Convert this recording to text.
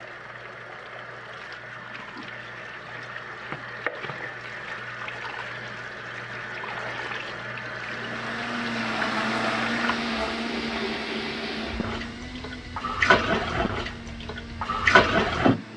(no speech)